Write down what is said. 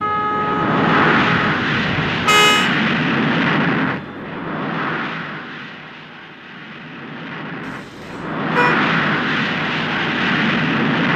(no speech)